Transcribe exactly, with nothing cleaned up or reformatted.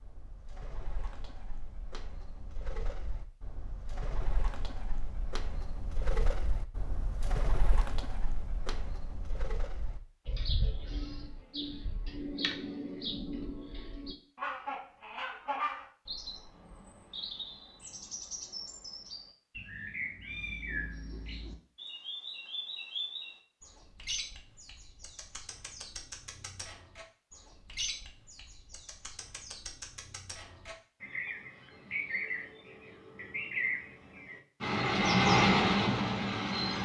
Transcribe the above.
(no speech)